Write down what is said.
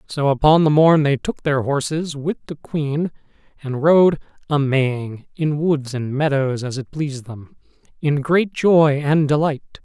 So upon the morn they took their horses with the queen, and rode a-maying in woods and meadows as it pleased them, in great joy and delight.